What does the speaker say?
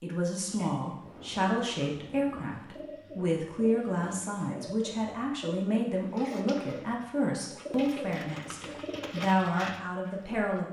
It was a small, shuttle-shaped aircraft with clear glass sides which had actually made them overlook it at first. "O fair master, thou art out of the peril of